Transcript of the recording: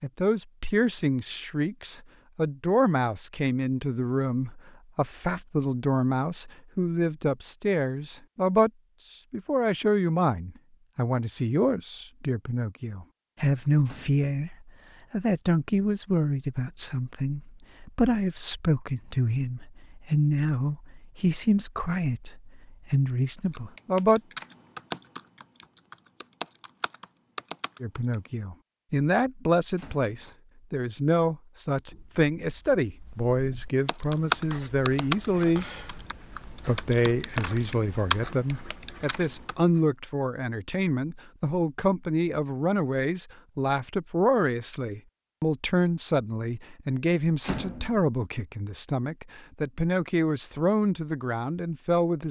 At those piercing shrieks a Dormouse came into the room, a fat little Dormouse who lived upstairs. But before I show you mine, I want to see yours, dear Pinocchio." "Have no fear. That donkey was worried about something, but I have spoken to him, and now he seems quiet and reasonable." "But, dear Pinocchio, in that blessed place there is no such thing as study. Boys give promises very easily, but they as easily forget them." At this unlooked-for entertainment the whole company of runaways laughed uproariously. Animal turned suddenly and gave him such a terrible kick in the stomach that Pinocchio was thrown to the ground and fell with his